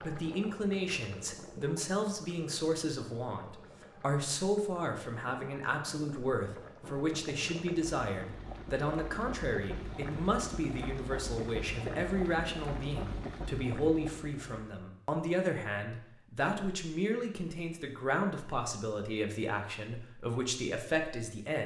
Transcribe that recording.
But the inclinations, themselves being sources of want, are so far from having an absolute worth for which they should be desired, that on the contrary, it must be the universal wish of every rational being to be wholly free from them. On the other hand, that which merely contains the ground of possibility of the action of which the effect is the end,